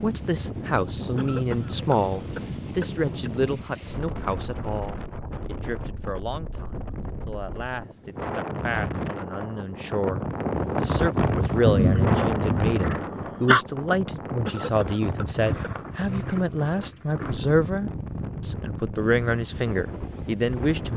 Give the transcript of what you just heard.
What's this house so mean and small? This wretched little hut's no house at all." It drifted for a long time, till at last it stuck fast on an unknown shore. The serpent was really an enchanted maiden, who was delighted when she saw the youth, and said, "Have you come at last, my preserver?" and put the ring on his finger. He then wished him